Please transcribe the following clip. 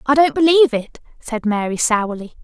"I don't believe it," said Mary sourly.